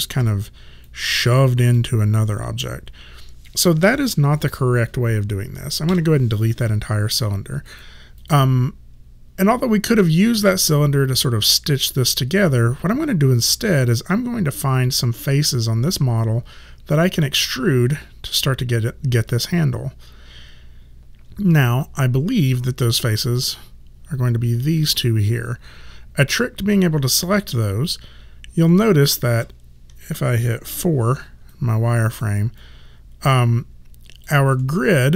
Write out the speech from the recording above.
kind of shoved into another object. So that is not the correct way of doing this. I'm going to go ahead and delete that entire cylinder. And although we could have used that cylinder to sort of stitch this together, what I'm going to do instead is I'm going to find some faces on this model that I can extrude to start to get this handle. Now, I believe that those faces are going to be these two here. A trick to being able to select those, you'll notice that if I hit 4, my wireframe, our grid